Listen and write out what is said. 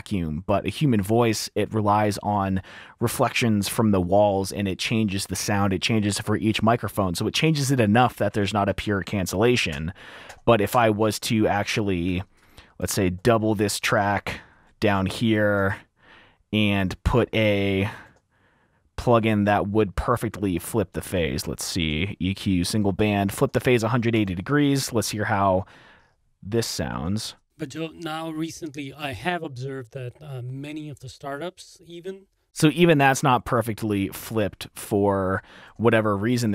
vacuum, but a human voice, it relies on reflections from the walls, and it changes the sound. It changes for each microphone. So it changes it enough that there's not a pure cancellation. But if I was to actually, let's say, double this track down here and put a plugin that would perfectly flip the phase. Let's see, EQ single band, flip the phase 180 degrees. Let's hear how this sounds. But Joe, now recently I have observed that many of the startups even. So even that's not perfectly flipped for whatever reason.